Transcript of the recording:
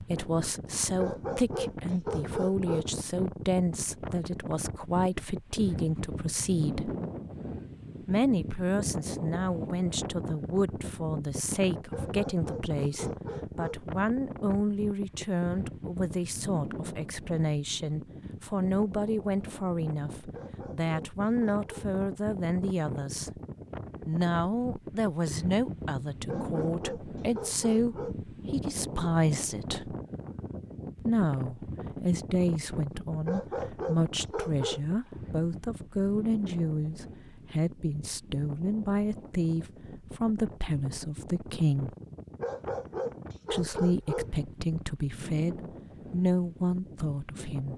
It was so thick and the foliage so dense that it was quite fatiguing to proceed. Many persons now went to the wood for the sake of getting the place, but one only returned with a sort of explanation, for nobody went far enough, that one not further than the others. Now there was no other to court, and so he despised it. Now, as days went on, much treasure, both of gold and jewels, had been stolen by a thief from the palace of the king. Anxiously expecting to be fed, no one thought of him.